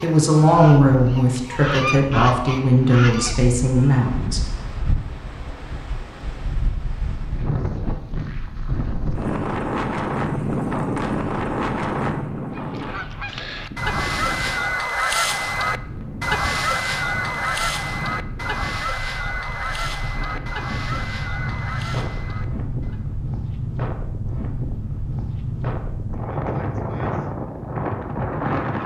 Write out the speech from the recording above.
It was a long room with triplicate lofty windows facing the mountains.